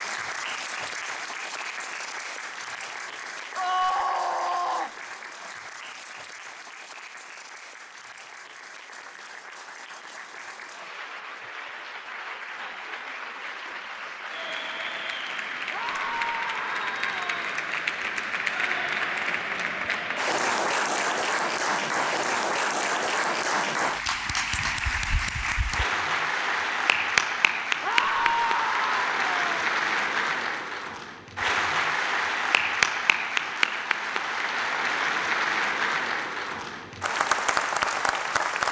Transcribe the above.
(no speech)